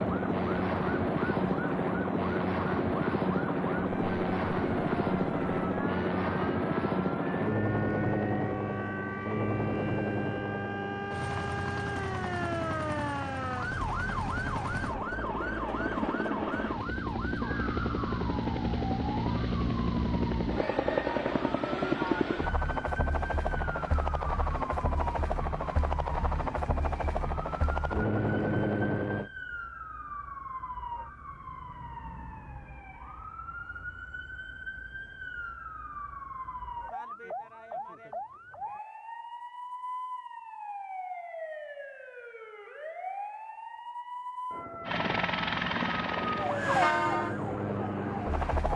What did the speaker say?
(no speech)